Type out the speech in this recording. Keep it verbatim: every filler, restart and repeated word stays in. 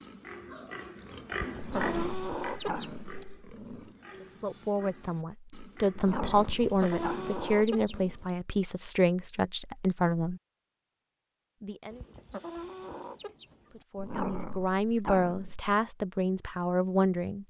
Would slope forward somewhat, stood some paltry ornament, secured in their place by a piece of string stretched in front of them. The energy put forth in these grimy burrows tasked the brain's power of wondering.